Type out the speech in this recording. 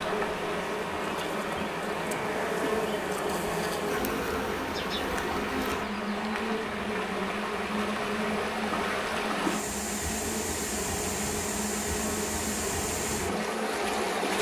(no speech)